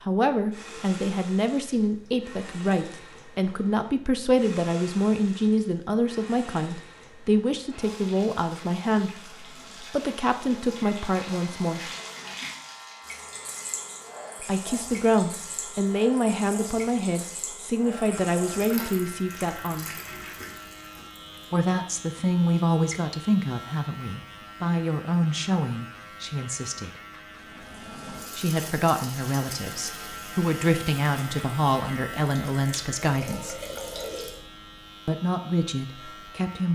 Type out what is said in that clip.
However, as they had never seen an ape that could write, and could not be persuaded that I was more ingenious than others of my kind, they wished to take the role out of my hand. But the captain took my part once more. I kissed the ground, and laying my hand upon my head, signified that I was ready to receive that honor. For that's the thing we've always got to think of, haven't we? By your own showing, she insisted. She had forgotten her relatives, who were drifting out into the hall under Ellen Olenska's guidance. But not rigid, kept him